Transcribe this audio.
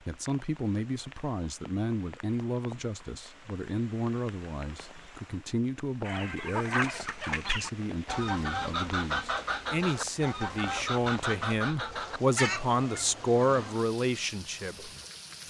Yet some people may be surprised that men with any love of justice, whether inborn or otherwise, could continue to abide the arrogance, and rapacity, and tyranny of the Greens. Any sympathy shown to him was upon the score of relationship.